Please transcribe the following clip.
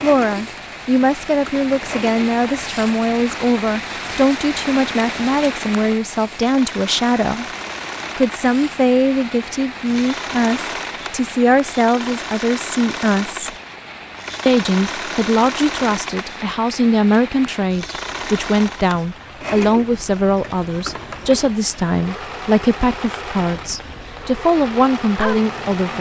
Laura, you must get up your looks again now this turmoil is over. Don't do too much mathematics and wear yourself down to a shadow. Could some say the gifted be us, to see ourselves as others see us? The agent had largely trusted a house in the American trade, which went down, along with several others, just at this time, like a pack of cards, the fall of one compelling other